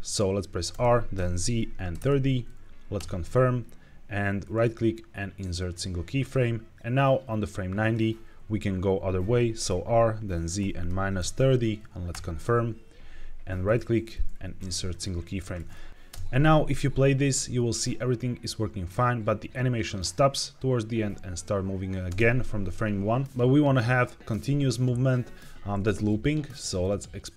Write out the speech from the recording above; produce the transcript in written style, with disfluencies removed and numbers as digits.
So let's press R, then Z and 30. Let's confirm and right click and insert single keyframe. And now on the frame 90, we can go other way. So R, then Z and -30, and let's confirm and right click and insert single keyframe. And now if you play this, you will see everything is working fine, but the animation stops towards the end and start moving again from the frame 1. But we want to have continuous movement that's looping. So let's expand